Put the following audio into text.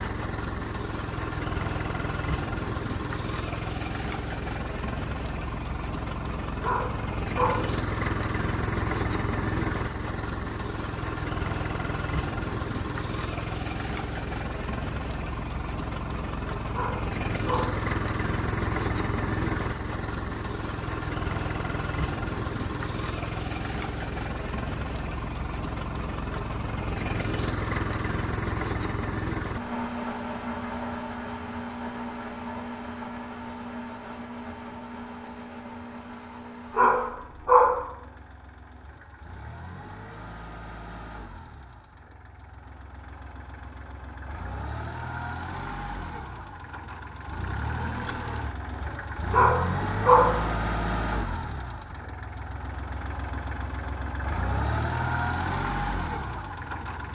(no speech)